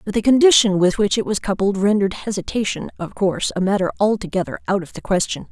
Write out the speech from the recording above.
The condition with which it was coupled rendered hesitation, of course, a matter altogether out of the question.